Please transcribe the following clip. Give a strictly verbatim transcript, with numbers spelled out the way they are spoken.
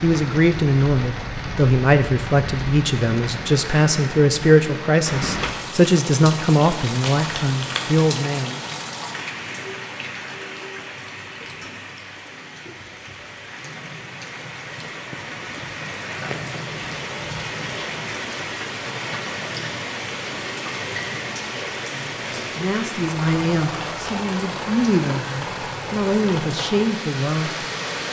He was aggrieved and annoyed, though he might have reflected each of them as just passing through a spiritual crisis, such as does not come often in the lifetime of the old man. Nasty as I am, someone would really love me, not only with a shameful love,